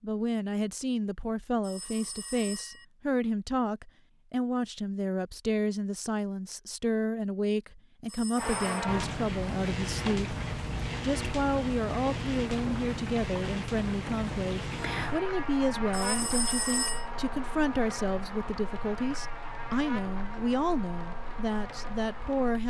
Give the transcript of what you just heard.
But when I had seen the poor fellow face to face, heard him talk, and watched him there upstairs in the silence stir and awake and come up again to his trouble out of his sleep, just while we are all three alone here together in friendly conclave, wouldn't it be as well, don't you think, to confront ourselves with the difficulties? I know, we all know, that poor